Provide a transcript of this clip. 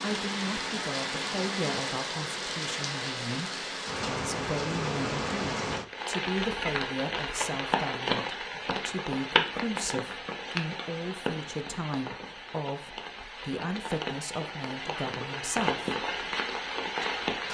I do not regard the failure of our constitutional union, as very nearly to be the failure of self-government, to be conclusive in all future time of the unfitness of man to govern himself.